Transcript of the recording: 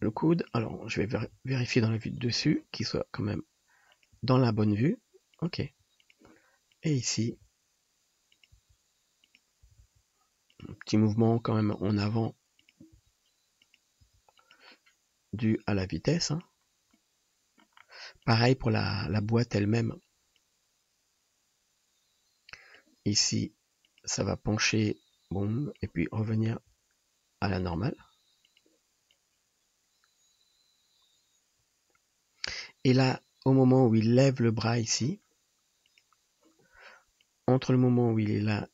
le coude. Alors je vais vérifier dans la vue de dessus qu'il soit quand même dans la bonne vue. Ok. Et ici, un petit mouvement quand même en avant dû à la vitesse. Pareil pour la boîte elle-même. Ici, ça va pencher, boum, et puis revenir à la normale. Et là, au moment où il lève le bras ici, entre le moment où il est là